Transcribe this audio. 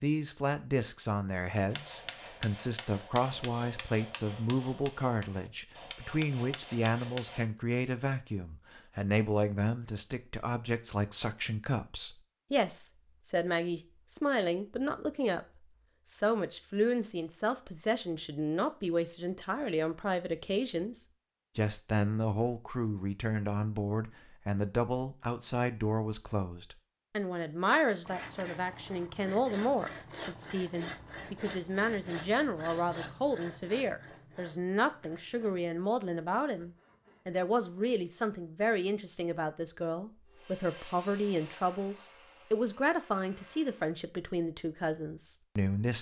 These flat discs on their heads consist of crosswise plates of movable cartilage, between which the animals can create a vacuum, enabling them to stick to objects like suction cups. "Yes," said Maggie, smiling, but not looking up. So much fluency and self-possession should not be wasted entirely on private occasions. Just then the whole crew returned on board, and the double outside door was closed. "And one admires that sort of action in Ken all the more," said Stephen, "because his manners in general are rather cold and severe. There's nothing sugary and maudlin about him. And there was really something very interesting about this girl, with her poverty and troubles. It was gratifying to see the friendship between the two cousins." This